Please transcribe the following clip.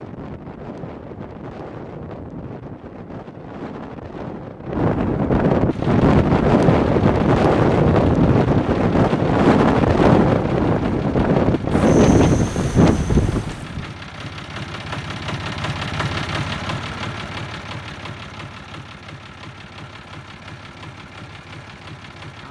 (no speech)